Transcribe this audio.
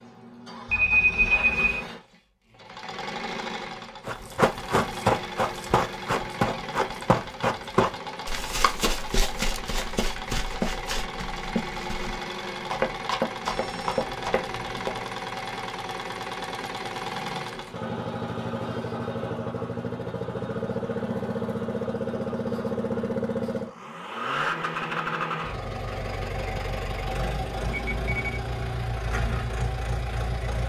(no speech)